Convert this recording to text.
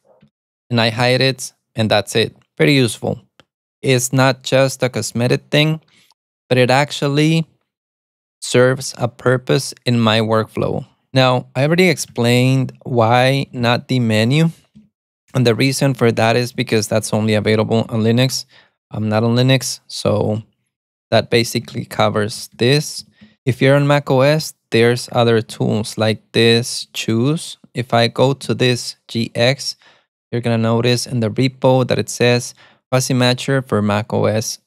and I hide it, and that's it. Pretty useful. It's not just a cosmetic thing, but it actually serves a purpose in my workflow. Now, I already explained why not the menu. And the reason for that is because that's only available on Linux. I'm not on Linux, so that basically covers this. If you're on macOS, there's other tools like this choose. If I go to this GX, you're gonna notice in the repo that it says Fuzzy Matcher for macOS